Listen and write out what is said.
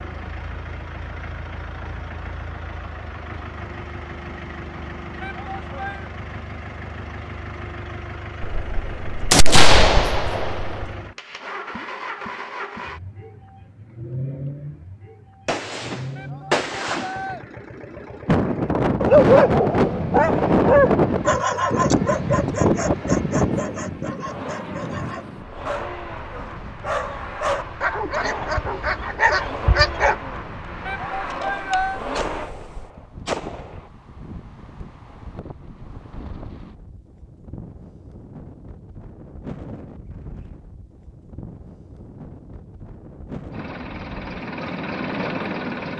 (no speech)